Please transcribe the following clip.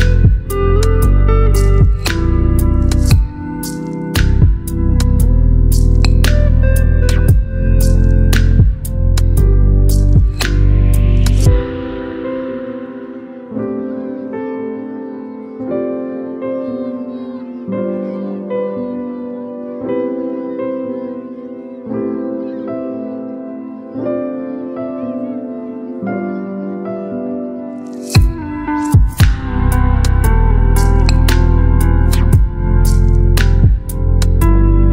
(no speech)